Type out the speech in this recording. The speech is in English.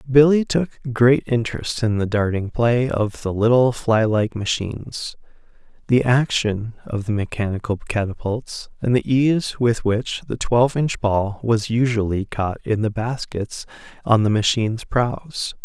Billy took great interest in the darting play of the little fly-like machines, the action of the mechanical catapults, and the ease with which the 12-inch ball was usually caught in the baskets on the machine's prows.